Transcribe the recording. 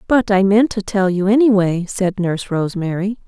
"But I meant to tell you anyway," said Nurse Rosemary.